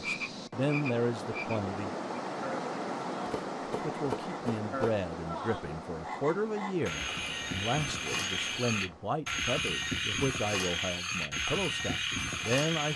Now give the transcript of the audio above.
Then there is the quantity, which will keep me inbred and dripping for a quarter of a year. And lastly, the splendid white feathers with which I will have my pillow stack. Then I